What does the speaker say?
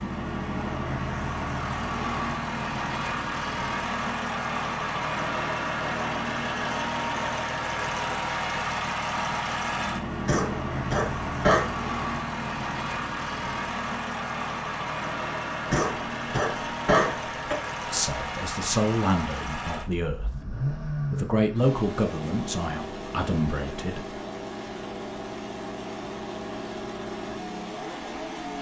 As the sole landowner of the earth, with the great local governments I adumbrated,